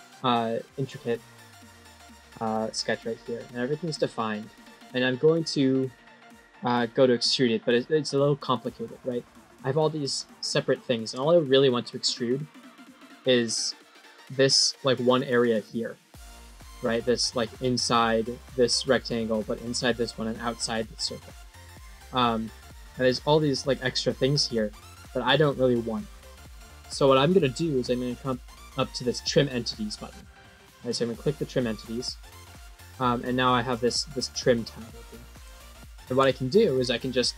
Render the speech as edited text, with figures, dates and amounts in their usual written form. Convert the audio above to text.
intricate sketch right here, and everything's defined. And I'm going to go to extrude it, but it's a little complicated, right? I have all these separate things, and all I really want to extrude is this like one area here, right? This like inside this rectangle, but inside this one and outside the circle. And there's all these like extra things here that I don't really want. So what I'm gonna do is I'm gonna come up to this trim entities button. Right, so I'm gonna click the trim entities, and now I have this trim tab open. And what I can do is I can just